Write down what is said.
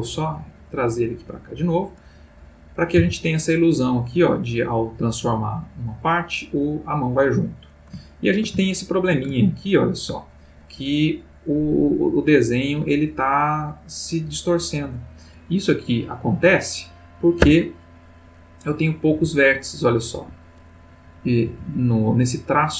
Vou só trazer ele aqui para cá de novo, para que a gente tenha essa ilusão aqui, ó, de ao transformar uma parte, a mão vai junto. E a gente tem esse probleminha aqui, olha só, que o desenho ele está se distorcendo. Isso aqui acontece porque eu tenho poucos vértices, olha só. E nesse traço